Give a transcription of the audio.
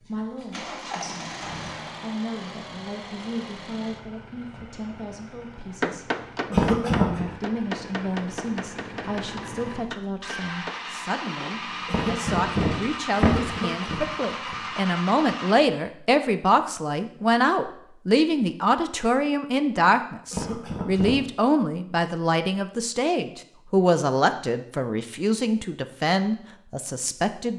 My lord, she said, I know that the light of you required but I can for 10,000 gold pieces. If the living have diminished in value since, I should still fetch a large sum. Suddenly, he saw him reach out his hand quickly, and a moment later, every box light went out, leaving the auditorium in darkness, relieved only by the lighting of the stage, who was elected for refusing to defend a suspected